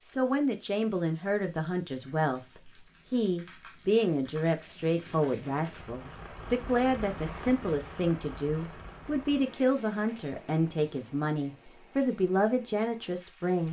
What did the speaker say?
So when the Chamberlain heard of the hunter's wealth, he, being a direct, straightforward rascal, declared that the simplest thing to do would be to kill the hunter and take his money for the beloved janitress Spring.